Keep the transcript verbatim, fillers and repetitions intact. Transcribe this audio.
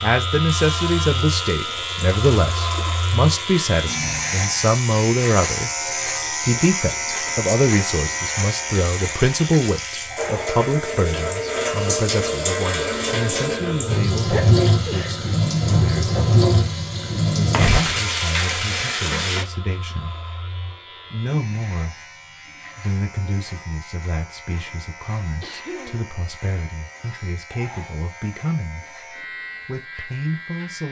as the necessities of the state, nevertheless, must be satisfied in some mode or other, the defect of other resources must throw the principal weight of public burdens on the possessors of one. The necessity of naval defense to excuse the American public is not entire contempt or sedation, no more than the conduciveness of that species of commerce to the prosperity the country is capable of becoming, with painful